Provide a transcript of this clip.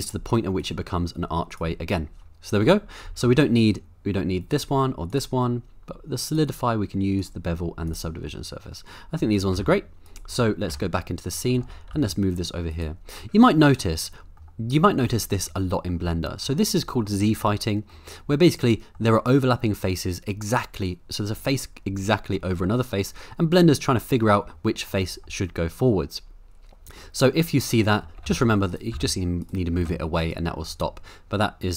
to the point at which it becomes an archway again. So there we go. So we don't need this one or this one, but the solidify we can use the bevel and the subdivision surface. I think these ones are great. So let's go back into the scene and let's move this over here. You might notice this a lot in Blender. So this is called Z fighting, where basically there are overlapping faces exactly. So there's a face exactly over another face, and Blender's trying to figure out which face should go forwards. So if you see that, just remember that you just need to move it away and that will stop. But that is